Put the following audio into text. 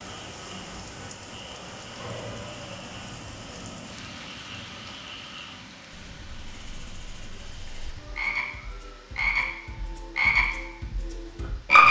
(no speech)